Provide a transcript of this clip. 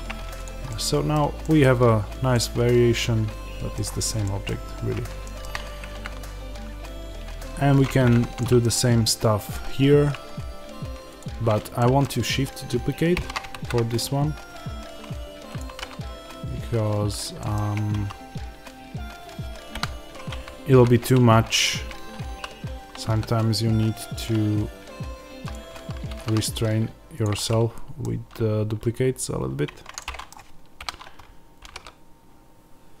So now we have a nice variation, but it's the same object really. And we can do the same stuff here, but I want to shift duplicate for this one, because it'll be too much. Sometimes you need to restrain yourself with the duplicates a little bit.